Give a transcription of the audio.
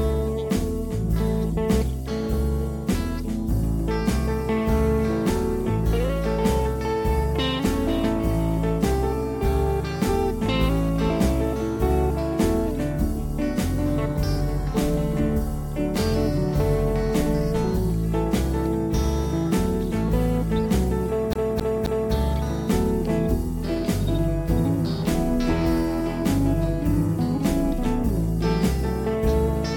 (no speech)